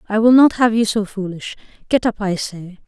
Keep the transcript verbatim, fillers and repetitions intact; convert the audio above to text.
I will not have you so foolish. Get up, I say.